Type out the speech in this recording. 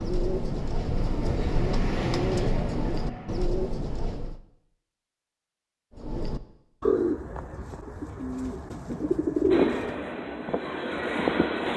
(no speech)